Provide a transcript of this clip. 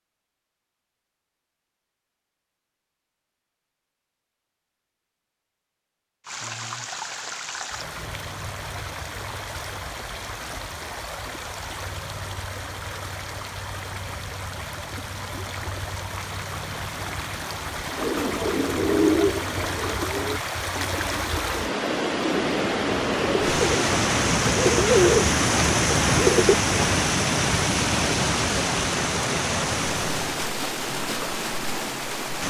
(no speech)